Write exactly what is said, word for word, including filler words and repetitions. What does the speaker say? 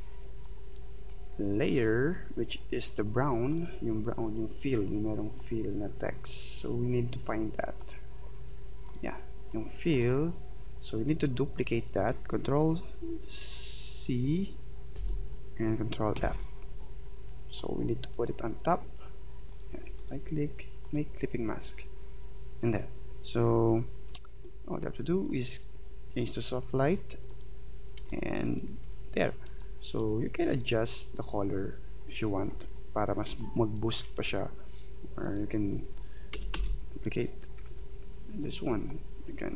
layer, which is the brown, yung brown, yung fill, yung merong fill na text. So we need to find that. Yeah, yung fill. So we need to duplicate that. Control C and Control F. So we need to put it on top. Yeah, right click, make clipping mask, and there. So all you have to do is change to soft light, and there. So you can adjust the color if you want para mas mag-boost pa siya, or you can duplicate this one. You can